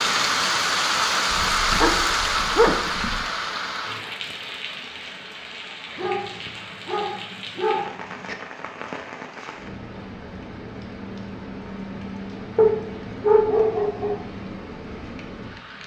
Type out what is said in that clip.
(no speech)